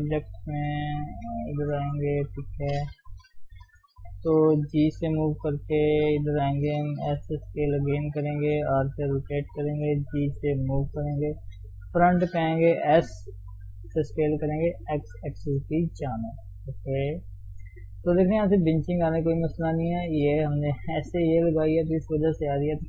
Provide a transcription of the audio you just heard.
Object में इधर आएंगे, ठीक है। तो जी से मूव करके इधर आएंगे, हम एस स्केल अगेन करेंगे, आर से रोटेट करेंगे, जी से मूव करेंगे, फ्रंट पे आएंगे, एस से स्केल करेंगे, एक्स एक्सिस की जाना, ओके। तो देखिए यहाँ से बिंचिंग आने कोई मसला नहीं है, ये हमने ऐसे ये लगाई है तो इस वजह से आ रही है।